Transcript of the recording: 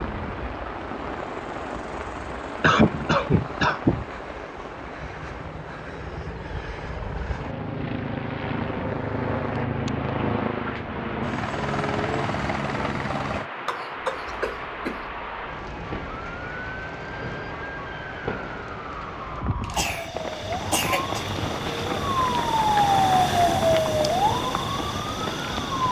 (no speech)